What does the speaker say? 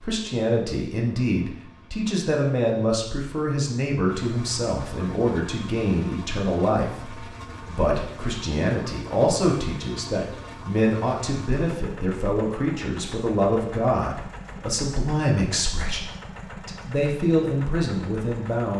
Christianity, indeed, teaches that a man must prefer his neighbor to himself in order to gain eternal life. But Christianity also teaches that men ought to benefit their fellow creatures for the love of God, a sublime expression. They feel imprisoned within bounds